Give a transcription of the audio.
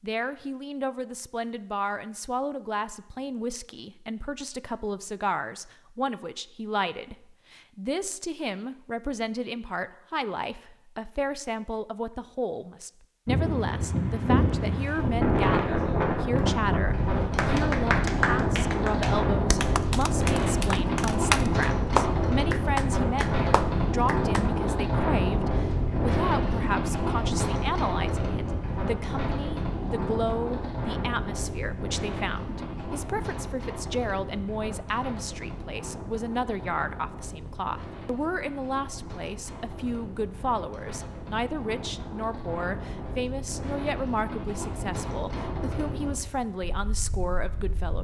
There, he leaned over the splendid bar and swallowed a glass of plain whiskey and purchased a couple of cigars, one of which he lighted. This, to him, represented in part high life, a fair sample of what the whole must be. Nevertheless, the fact that here men gather, here chatter, here love to pass and rub elbows, must be explained on some grounds. The many friends he met here dropped in because they craved, without perhaps consciously analyzing it, the company, the glow, the atmosphere which they found. His preference for Fitzgerald and Moy's Adams Street place was another yard off the same cloth. There were in the last place a few good followers, neither rich nor poor, famous nor yet remarkably successful, with whom he was friendly on the score of good fellowship.